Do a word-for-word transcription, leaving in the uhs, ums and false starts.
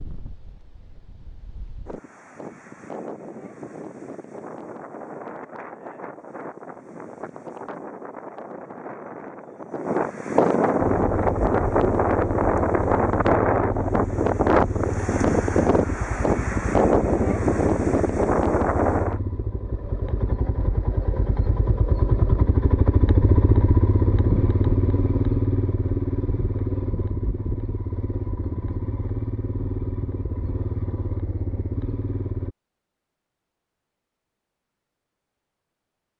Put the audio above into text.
(no speech)